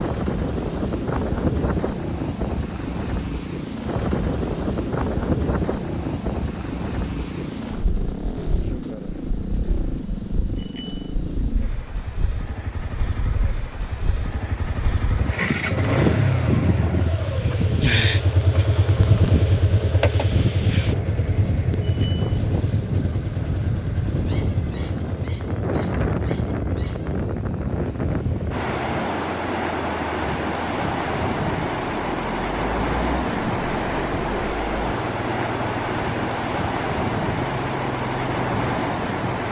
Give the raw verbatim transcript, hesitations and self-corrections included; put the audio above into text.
(no speech)